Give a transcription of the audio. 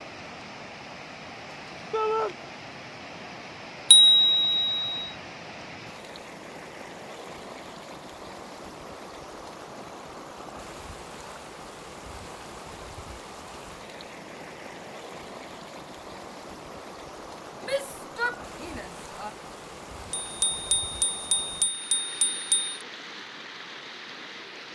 Tamam.